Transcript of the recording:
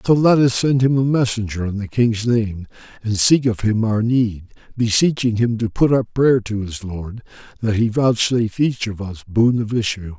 So let us send him a messenger in the king's name, and seek of him our need, beseeching him to put up prayer to his lord, that he vouchsafe each of us boon of issue.